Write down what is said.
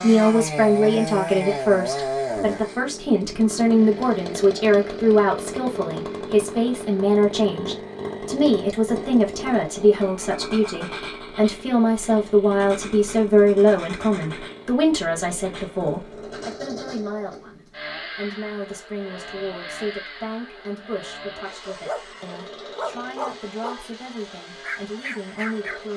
Neil was friendly and talkative at first, but at the first hint concerning the Gordons which Eric threw out skillfully, his face and manner changed. To me it was a thing of terror to behold such beauty, and feel myself the while to be so very low and common. The winter, as I said before, had been a very mild one, and now the spring was towards, so that bank and bush were touched with it, trying out the draughts of everything, and leaving only the